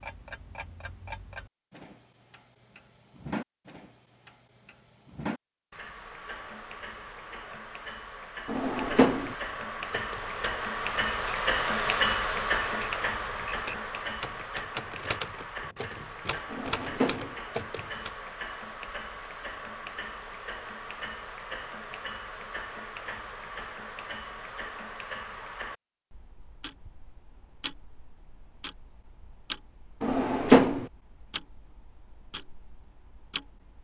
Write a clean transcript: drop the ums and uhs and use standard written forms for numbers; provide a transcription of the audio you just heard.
(no speech)